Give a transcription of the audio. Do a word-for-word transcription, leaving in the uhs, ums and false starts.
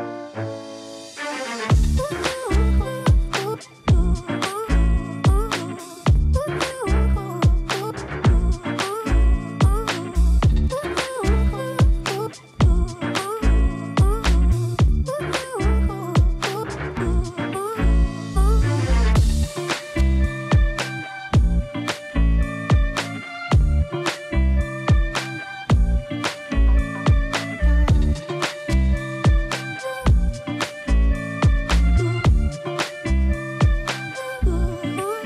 (no speech)